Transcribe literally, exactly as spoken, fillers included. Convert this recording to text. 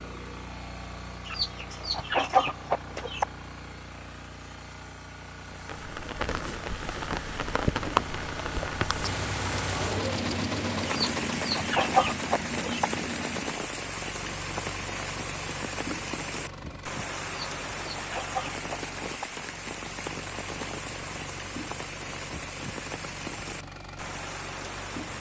(no speech)